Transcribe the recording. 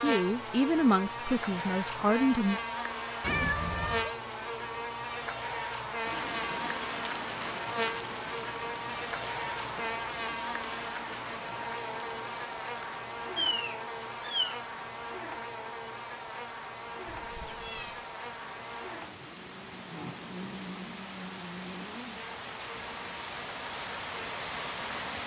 who, even amongst Pussy's most ardent